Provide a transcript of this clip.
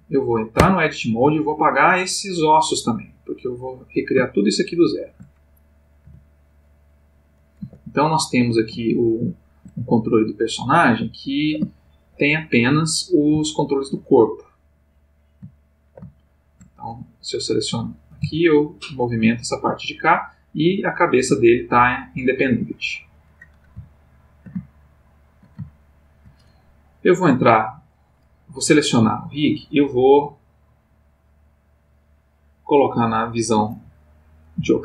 eu vou entrar no Edit Mode e vou apagar esses ossos também, porque eu vou recriar tudo isso aqui do zero. Então nós temos aqui um controle do personagem que tem apenas os controles do corpo. Então, se eu seleciono aqui, eu movimento essa parte de cá e a cabeça dele está independente. Eu vou selecionar o rig e eu vou colocar na visão